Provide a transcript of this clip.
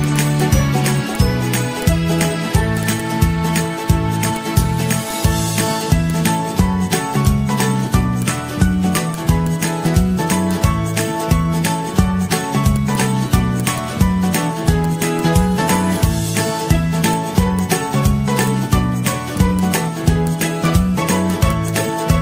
(no speech)